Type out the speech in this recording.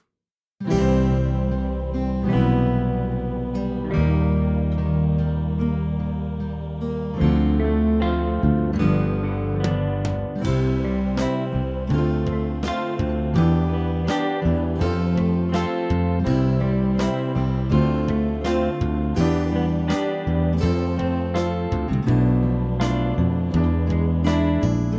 (no speech)